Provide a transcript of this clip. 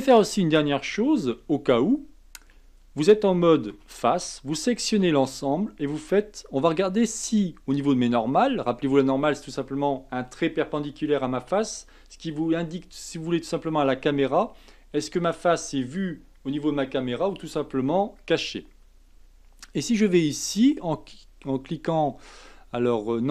Faire aussi une dernière chose, au cas où, vous êtes en mode face, vous sélectionnez l'ensemble et vous faites, on va regarder si au niveau de mes normales, rappelez-vous la normale c'est tout simplement un trait perpendiculaire à ma face, ce qui vous indique si vous voulez tout simplement à la caméra, est-ce que ma face est vue au niveau de ma caméra ou tout simplement cachée. Et si je vais ici, en cliquant, alors